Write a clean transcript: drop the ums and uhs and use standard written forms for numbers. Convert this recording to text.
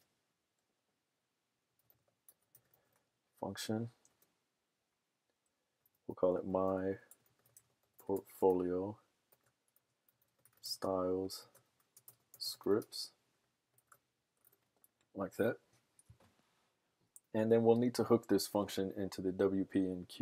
function. We'll call it my portfolio styles scripts, like that. And then we'll need to hook this function into the WP and Q